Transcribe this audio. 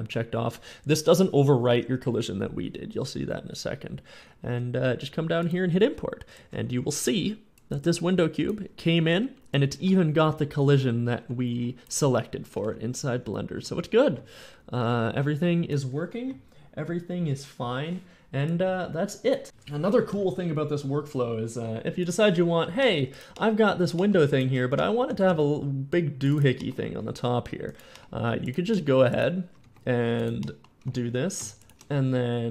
checked off. This doesn't overwrite your collision that we did. You'll see that in a second. And just come down here and hit import. And you will see that this window cube came in, and it's even got the collision that we selected for it inside Blender. So it's good. Everything is working. Everything is fine. And that's it. Another cool thing about this workflow is if you decide you want, hey, I've got this window thing here, but I want it to have a big doohickey thing on the top here. You could just go ahead and do this, and then